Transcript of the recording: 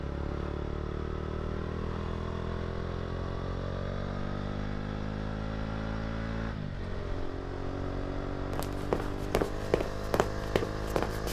(no speech)